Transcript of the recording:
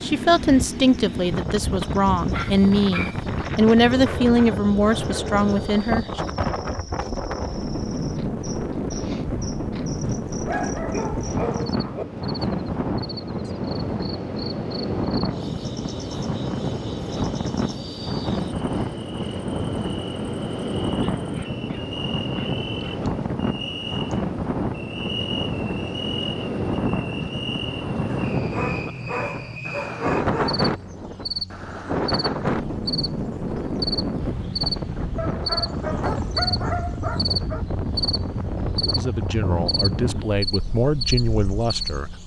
She felt instinctively that this was wrong and mean, and whenever the feeling of remorse was strong within her, of a general are displayed with more genuine luster